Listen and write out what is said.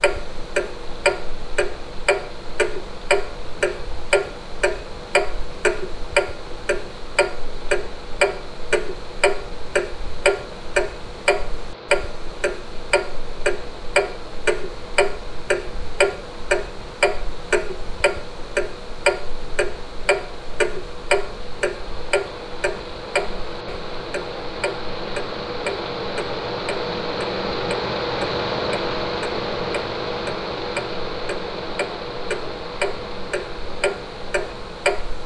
(no speech)